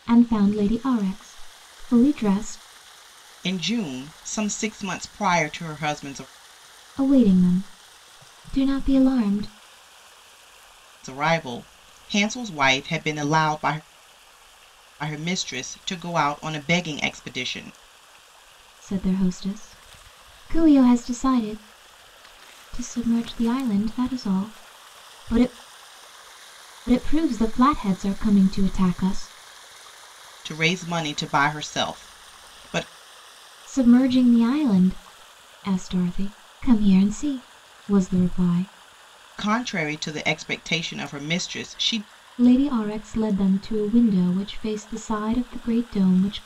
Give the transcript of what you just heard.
and found Lady Aurex, fully dressed, in June, some 6 months prior to her husband's awaiting them. Do not be alarmed. Arrival. Hansel's wife had been allowed by her mistress to go out on a begging expedition, said their hostess. Coo ee oh has decided to submerge the island, that is all. But it proves the Flatheads are coming to attack us. To raise money to buy herself. But submerging the island? Asked Dorothy. Come here and see, was the reply. Contrary to the expectation of her mistress, Lady Aurex led them to a window which faced the side of the great dome which